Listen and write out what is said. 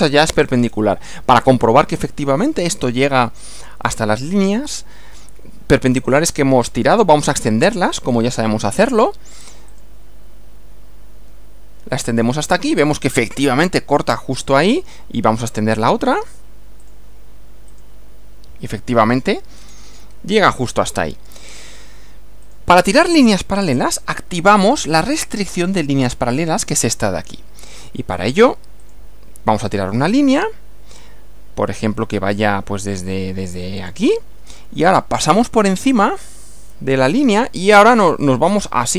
ya es perpendicular. Para comprobar que efectivamente esto llega hasta las líneas perpendiculares que hemos tirado, vamos a extenderlas, como ya sabemos hacerlo. La extendemos hasta aquí, vemos que efectivamente corta justo ahí, y vamos a extender la otra. Y efectivamente llega justo hasta ahí. Para tirar líneas paralelas, activamos la restricción de líneas paralelas, que es esta de aquí. Y para ello vamos a tirar una línea, por ejemplo, que vaya pues desde aquí, y ahora pasamos por encima de la línea, y ahora nos vamos así.